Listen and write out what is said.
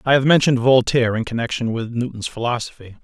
I have mentioned Voltaire in connection with Newton's philosophy.